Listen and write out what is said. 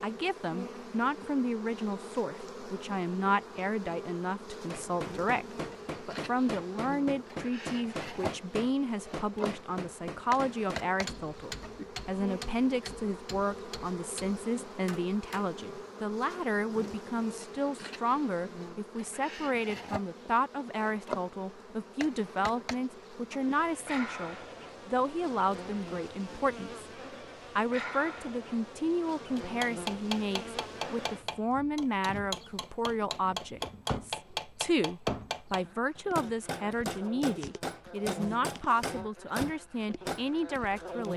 I give them not from the original source, which I am not erudite enough to consult direct, but from the learned treatise which Bain has published on the psychology of Aristotle, as an appendix to his work on the senses and the intelligence. The latter would become still stronger if we separated from the thought of Aristotle a few developments which are not essential, though he allowed them great importance. I refer to the continual comparison he makes with the form and matter of corporeal objects. 2. By virtue of this heterogeneity, it is not possible to understand any direct relation